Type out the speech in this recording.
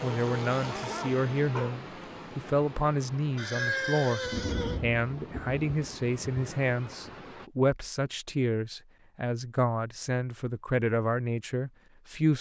When there were none to see or hear him, he fell upon his knees on the floor, and, hiding his face in his hands, wept such tears as, God send for the credit of our nature, few